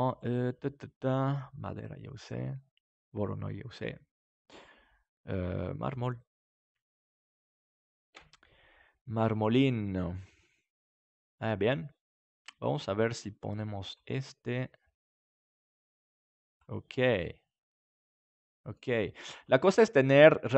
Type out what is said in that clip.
Madera ja ho sé. Voronoi ja ho sé. Mármol. Marmolino. Bien. Vamos a ver si ponemos este. Ok. La cosa es tener